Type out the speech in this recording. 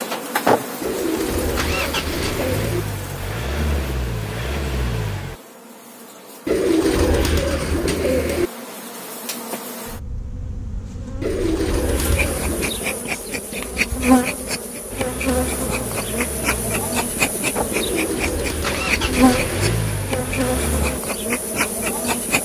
(no speech)